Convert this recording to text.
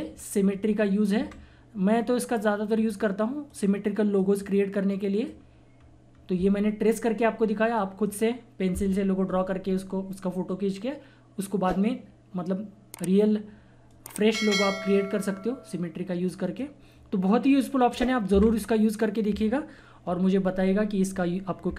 Symmetry का use है। मैं तो इसका ज़्यादातर यूज़ करता हूँ सिमेट्रिकल लोगोज क्रिएट करने के लिए। तो ये मैंने ट्रेस करके आपको दिखाया, आप खुद से पेंसिल से लोगो ड्रॉ करके उसका फ़ोटो खींच के उसको बाद में मतलब रियल फ्रेश लोगो आप क्रिएट कर सकते हो सिमेट्री का यूज़ करके। तो बहुत ही यूज़फुल ऑप्शन है, आप ज़रूर इसका यूज़ करके देखिएगा और मुझे बताइएगा कि इसका आपको